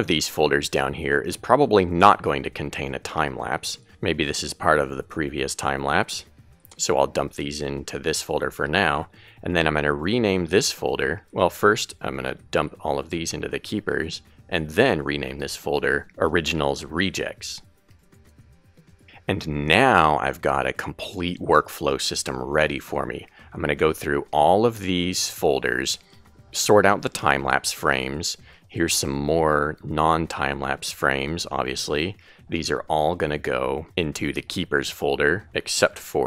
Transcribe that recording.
of these folders down here is probably not going to contain a time lapse. Maybe this is part of the previous time lapse. So I'll dump these into this folder for now, and then I'm going to rename this folder. Well, first I'm going to dump all of these into the keepers, and then rename this folder Originals Rejects. And now I've got a complete workflow system ready for me. I'm going to go through all of these folders, sort out the time-lapse frames. Here's some more non-time-lapse frames, obviously. These are all going to go into the Keepers folder, except for